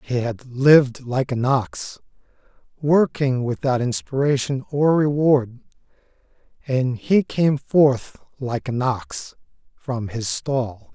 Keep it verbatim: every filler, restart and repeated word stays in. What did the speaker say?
He had lived like an ox, working without inspiration or reward, and he came forth like an ox from his stall.